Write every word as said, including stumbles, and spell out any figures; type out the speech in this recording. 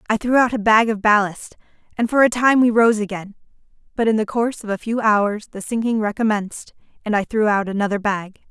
I threw out a bag of ballast, and for a time we rose again. But in the course of a few hours the sinking recommenced, and I threw out another bag.